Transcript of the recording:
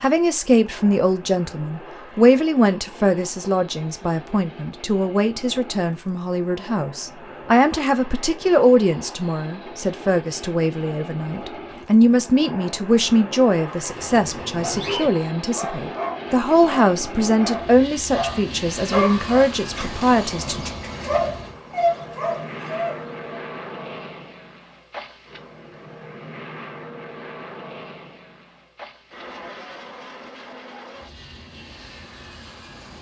Having escaped from the old gentleman, Waverley went to Fergus's lodgings by appointment to await his return from Holyrood House. "I am to have a particular audience tomorrow," said Fergus to Waverley overnight, "and you must meet me to wish me joy of the success which I securely anticipate." The whole house presented only such features as would encourage its proprietors to